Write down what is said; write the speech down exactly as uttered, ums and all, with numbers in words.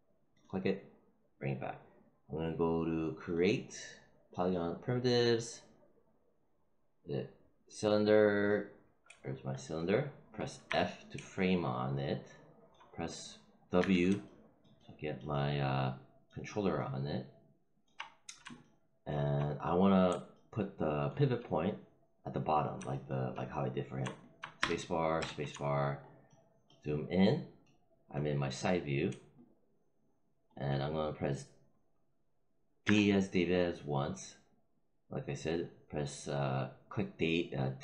click it, bring it back. I'm gonna go to create polygon primitives, the cylinder, there's my cylinder, press F to frame on it, press W to get my uh, controller on it, and I wanna put the pivot point at the bottom, like the like how I did for him. Spacebar, spacebar, zoom in. I'm in my side view, and I'm gonna press D as David as once. Like I said, press uh, click date uh,